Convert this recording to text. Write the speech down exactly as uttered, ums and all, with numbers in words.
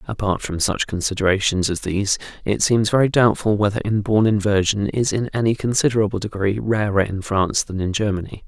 Apart from such considerations as these, it seems very doubtful whether inborn inversion is in any considerable degree rarer in France than in Germany.